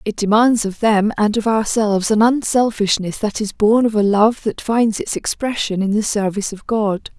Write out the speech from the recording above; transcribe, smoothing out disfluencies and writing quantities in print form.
It demands of them and of ourselves an unselfishness that is born of a love that finds its expression in the service of God.